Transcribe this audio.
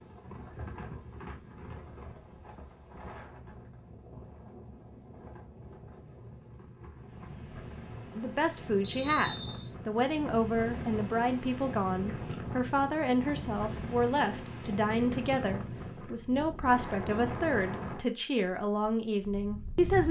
The best food she had. The wedding over and the bride people gone, her father and herself were left to dine together, with no prospect of a third to cheer a long evening.